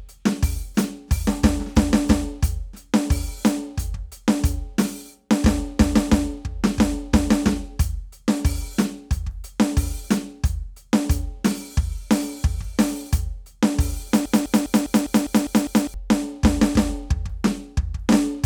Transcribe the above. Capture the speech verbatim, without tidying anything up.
(no speech)